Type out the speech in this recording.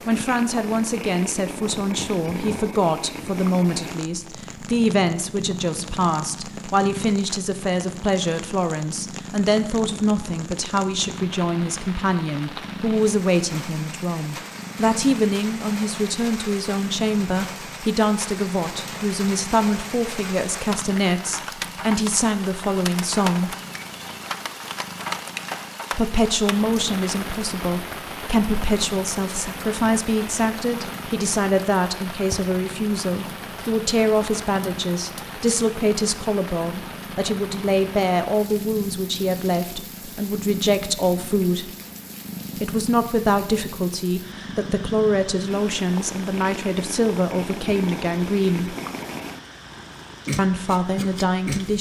When Franz had once again set foot on shore, he forgot, for the moment at least, the events which had just passed, while he finished his affairs of pleasure at Florence, and then thought of nothing but how he should rejoin his companion, who was awaiting him at Rome. That evening, on his return to his own chamber, he danced a gavotte, using his thumb and forefinger as castanets, and he sang the following song. Perpetual motion is impossible. Can perpetual self-sacrifice be exacted? He decided that, in case of a refusal, he would tear off his bandages, dislocate his collarbone, that he would lay bare all the wounds which he had left, and would reject all food. It was not without difficulty that the chlorated lotions and the nitrate of silver overcame the gangrene. Grandfather, in a dying condition,